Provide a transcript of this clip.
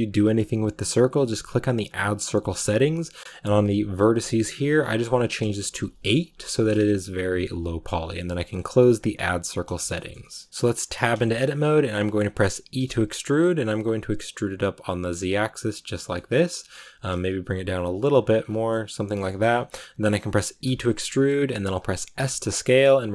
you do anything with the circle, just click on the add circle settings, and on the vertices here, I just want to change this to 8 so that it is very low poly, and then I can close the add circle settings. So let's tab into edit mode, and I'm going to press E to extrude, and I'm going to extrude it up on the Z-axis just like this. Maybe bring it down a little bit more, something like that. And then I can press E to extrude, and then I'll press S to scale, and